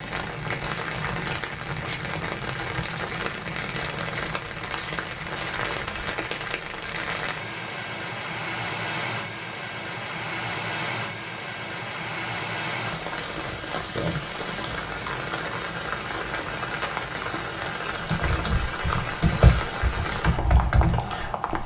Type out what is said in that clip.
(no speech)